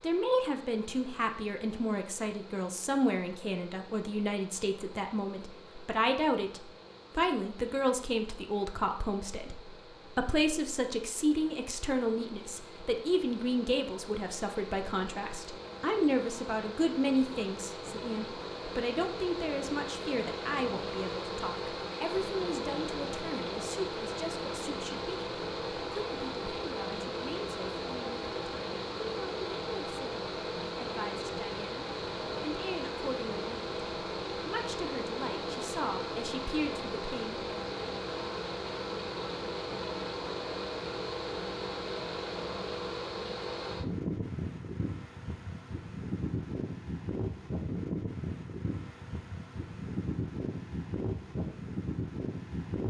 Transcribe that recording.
There may have been 2 happier and more excited girls somewhere in Canada or the United States at that moment, but I doubt it. Finally, the girls came to the Old Copp homestead, a place of such exceeding external neatness that even Green Gables would have suffered by contrast. "I'm nervous about a good many things," said Anne, "but I don't think there is much fear that I won't be able to talk. Everything was done to a turn. The soup was just what soup should be. It couldn't be depended on to remain so for any length of time. Advised Diana, and Anne accordingly went. Much to her delight, she saw, as she peered through the pane,